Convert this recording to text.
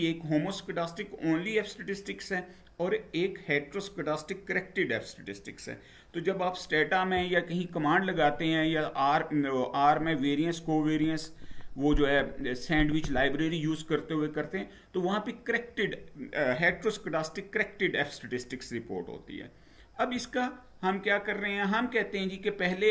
एक होमोस्कोडास्टिक only F statistics है और एक हेट्रोस्कोडास्टिक करेक्टेड एफ स्टैटिस्टिक्स है। तो जब आप स्टेटा में या कहीं कमांड लगाते हैं या आर में वेरिएंस कोवेरिएंस वो जो है सैंडविच लाइब्रेरी यूज करते हुए करते हैं तो वहाँ पे corrected हेट्रोस्कोडास्टिक corrected F statistics report होती है। अब इसका हम क्या कर रहे हैं, हम कहते हैं जी कि पहले